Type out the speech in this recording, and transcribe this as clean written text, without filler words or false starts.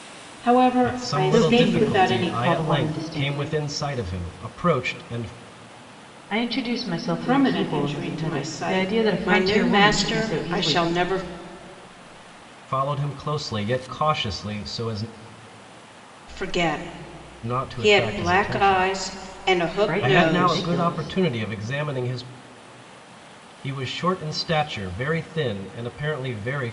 However, I escaped without any trouble and distinction. Came within sight of him, approached, and I introduced myself from an injury to my sight. The idea that a frontier master, I shall never. Followed him closely, yet cautiously, so as forget. Not to. He had black eyes and a hooked nose. I had now a good opportunity of examining his. He was short in stature, very thin, and apparently very